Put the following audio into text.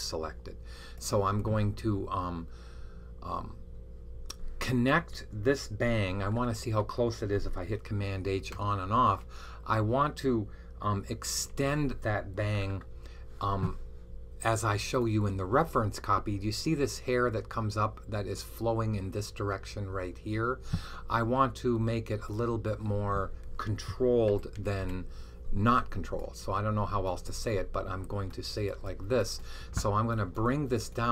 selected. So I'm going to connect this bang. I want to see how close it is if I hit Command H on and off. I want to extend that bang as I show you in the reference copy. Do you see this hair that comes up that is flowing in this direction right here? I want to make it a little bit more controlled than not controlled. So I don't know how else to say it, but I'm going to say it like this. So I'm going to bring this down